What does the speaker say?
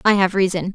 I have reason.